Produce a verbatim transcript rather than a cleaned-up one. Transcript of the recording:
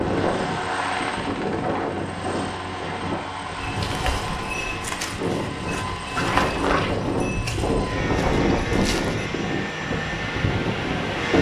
(no speech)